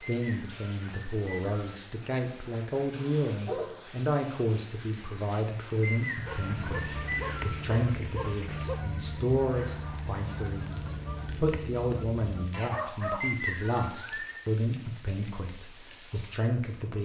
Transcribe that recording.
Then began the poor rogues to gape like old mules, and I caused to be provided for them a banquet, with drink of the best, and store of spiceries, to put the old woman in white and heat of lust for them a banquet, with drink of the